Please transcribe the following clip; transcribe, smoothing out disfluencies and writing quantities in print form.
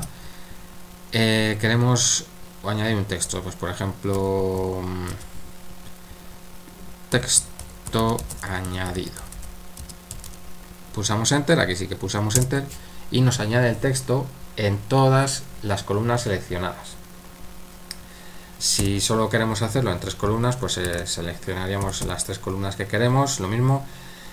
Queremos añadir un texto, pues por ejemplo texto añadido, pulsamos enter, aquí sí que pulsamos enter y nos añade el texto en todas las columnas seleccionadas. Si solo queremos hacerlo en 3 columnas, pues seleccionaríamos las 3 columnas que queremos, lo mismo.